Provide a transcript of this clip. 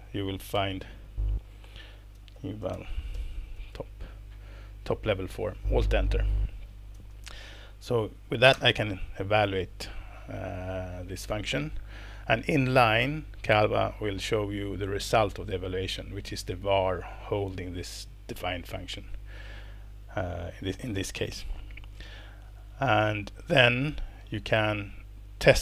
you will find top level 4. Alt enter. So with that I can evaluate this function, and inline Calva will show you the result of the evaluation, which is the var holding this defined function in this case. And then you can